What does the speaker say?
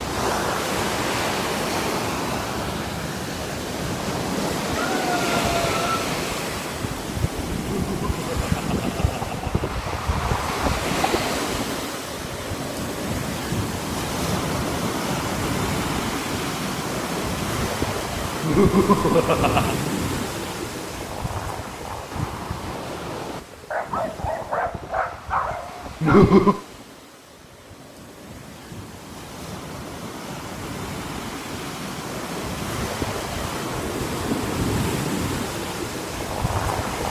(no speech)